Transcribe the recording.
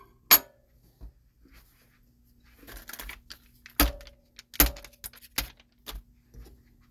(no speech)